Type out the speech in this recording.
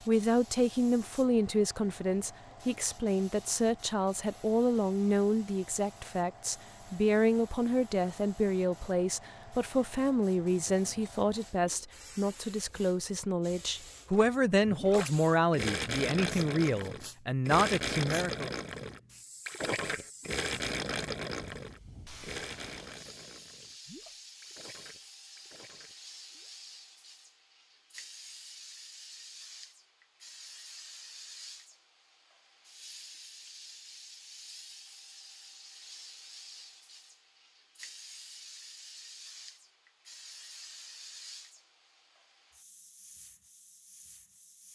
Without taking them fully into his confidence, he explained that Sir Charles had all along known the exact facts bearing upon her death and burial place, but for family reasons he thought it best not to disclose his knowledge. Whoever then holds morality to be anything real, and not a chimerical...